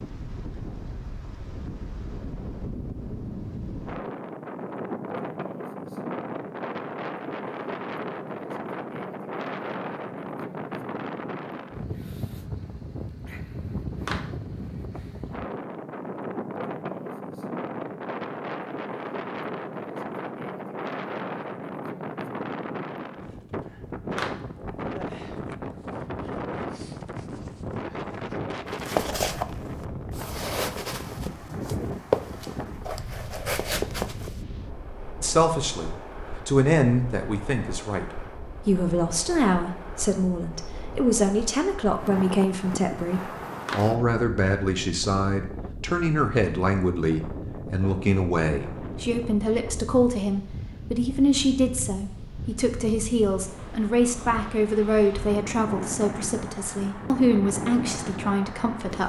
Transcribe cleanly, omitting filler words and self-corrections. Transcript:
Selfishly, to an end that we think is right. You have lost an hour, said Morland. It was only 10 o'clock when we came from Tetbury. All rather badly, she sighed, turning her head languidly and looking away. She opened her lips to call to him, but even as she did so, he took to his heels and raced back over the road they had travelled so precipitously. Calhoun was anxiously trying to comfort her